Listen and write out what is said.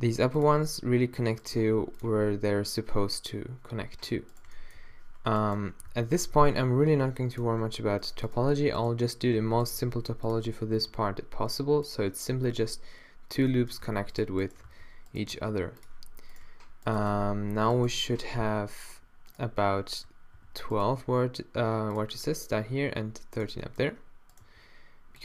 These upper ones really connect to where they're supposed to connect to. At this point, I'm really not going to worry much about topology. I'll just do the most simple topology for this part possible. So it's simply just 2 loops connected with each other. Now we should have about 12 vertices down here and 13 up there.